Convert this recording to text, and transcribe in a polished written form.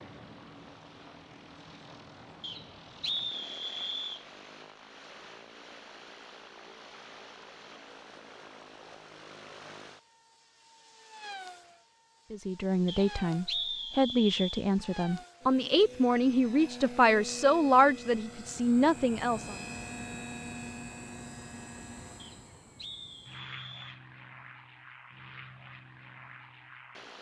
Busy during the daytime, had leisure to answer them. On the 8th morning, he reached a fire so large that he could see nothing else on it.